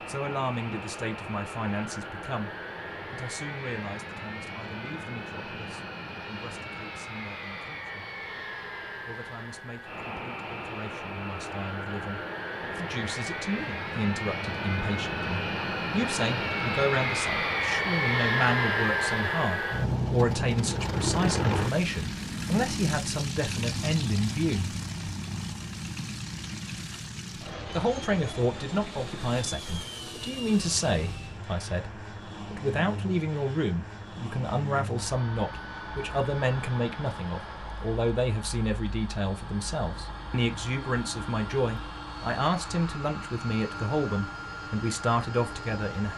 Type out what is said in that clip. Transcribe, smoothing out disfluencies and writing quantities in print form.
So alarming did the state of my finances become, that I soon realised that I must either leave the metropolis and rusticate somewhere in the country, or that I must make a complete alteration in my style of living. What the deuce is it to me? He interrupted impatiently. You say you go round the sun. Surely no man would work so hard, or attain such precise information, unless he had some definite end in view. The whole train of thought did not occupy a second. What do you mean to say, I said, that without leaving your room you can unravel some knot which other men can make nothing of, although they have seen every detail for themselves? In the exuberance of my joy, I asked him to lunch with me at the Holborn, and we started off together in